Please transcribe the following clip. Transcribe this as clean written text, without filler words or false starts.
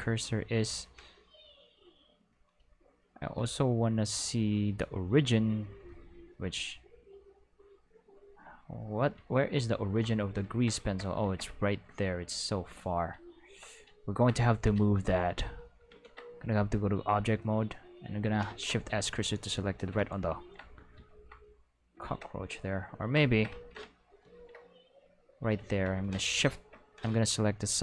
cursor is. I also want to see the origin, which where is the origin of the grease pencil? Oh, it's right there. It's so far. We're going to have to move that. Gonna have to go to object mode, and I'm gonna shift S cursor to select it right on the cockroach there, or maybe right there. I'm gonna select the